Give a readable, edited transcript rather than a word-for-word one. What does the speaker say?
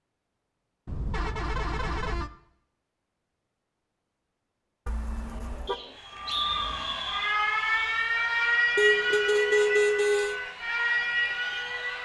(no speech)